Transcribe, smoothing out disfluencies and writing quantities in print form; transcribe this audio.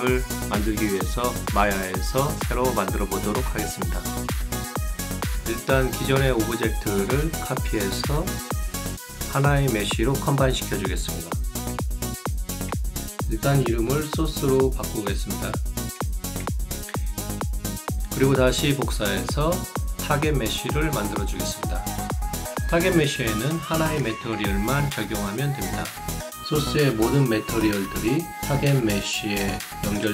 을 만들기 위해서 마야에서 새로 만들어 보도록 하겠습니다. 일단 기존의 오브젝트를 카피해서 하나의 메쉬로 컨바인 시켜 주겠습니다. 일단 이름을 소스로 바꾸겠습니다. 그리고 다시 복사해서 타겟 메쉬를 만들어 주겠습니다. 타겟 메쉬에는 하나의 매터리얼만 적용하면 됩니다. 소스의 모든 매터리얼들이 타겟 메쉬에 연결